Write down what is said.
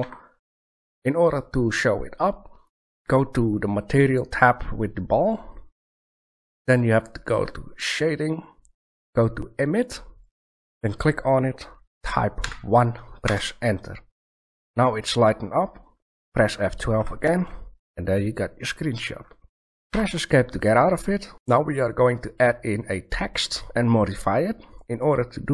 in order to show it up, go to the material tab with the ball. Then you have to go to shading, go to emit, then click on it, type 1, press enter. Now it's lighting up, press F12 again, and there you got your screenshot. Press escape to get out of it. Now we are going to add in a text and modify it. In order to do